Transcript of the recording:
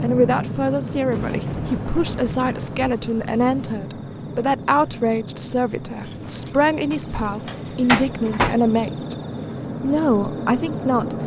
and without further ceremony he pushed aside the skeleton and entered. But that outraged servitor sprang in his path, indignant and amazed. "No, I think not.